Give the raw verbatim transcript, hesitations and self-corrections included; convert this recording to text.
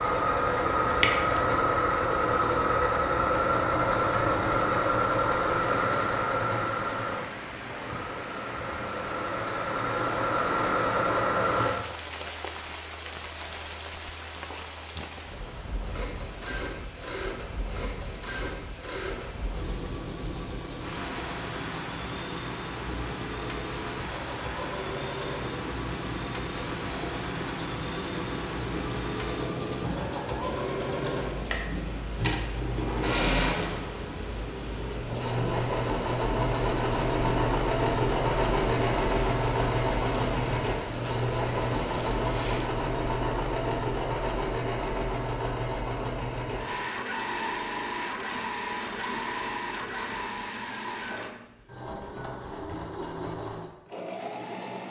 (no speech)